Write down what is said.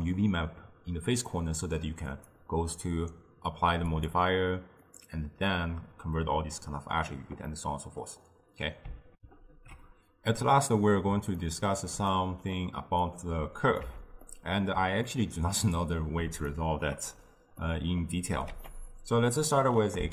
UV map in the face corner so that you can go to apply the modifier and then convert all these kind of attributes and so on and so forth. Okay. At last, we're going to discuss something about the curve, and I actually do not know the way to resolve that in detail. So let's start with a